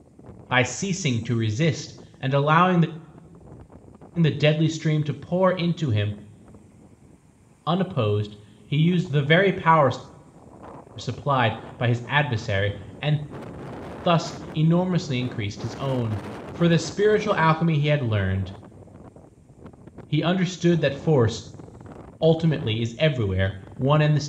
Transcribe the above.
By ceasing to resist and allowing the deadly stream to pour into him unopposed, he used the very powers supplied by his adversary and thus enormously increased his own. For the spiritual alchemy he had learned, he understood that force ultimately is everywhere one and the